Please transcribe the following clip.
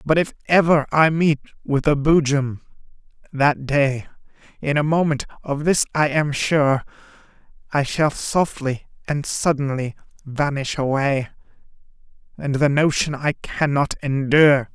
But if ever I meet with a Boojum that day, in a moment of this I am sure, I shall softly and suddenly vanish away, and the notion I cannot endure.